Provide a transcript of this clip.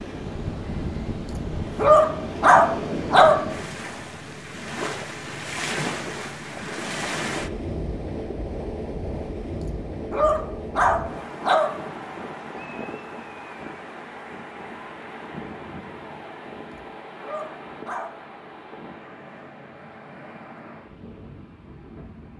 (no speech)